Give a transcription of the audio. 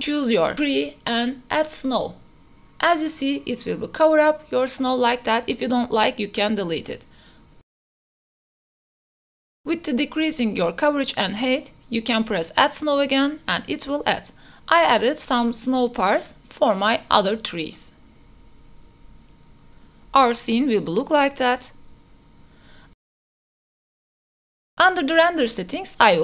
choose your tree and add snow. As you see, it will cover up your snow like that. If you don't like, you can delete it. With the decreasing your coverage and height, you can press add snow again and it will add. I added some snow parts for my other trees. Our scene will look like that. Under the render settings, I will